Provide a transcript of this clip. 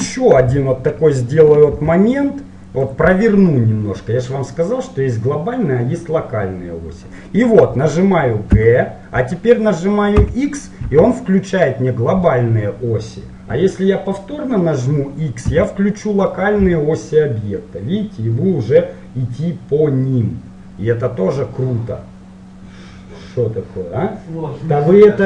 Еще один вот такой сделаю вот момент. Вот проверну немножко. Я же вам сказал, что есть глобальные, а есть локальные оси. И вот нажимаю G, а теперь нажимаю X, и он включает мне глобальные оси. А если я повторно нажму X, я включу локальные оси объекта. Видите, и буду уже идти по ним. И это тоже круто. Что такое, а? Да вы это